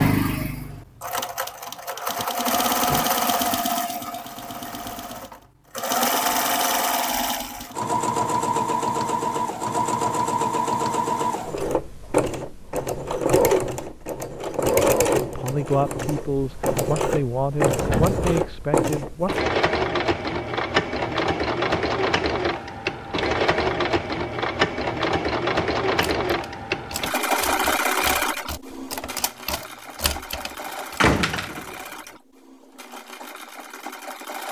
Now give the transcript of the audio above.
Polyglot peoples, what they wanted, what they expected, what...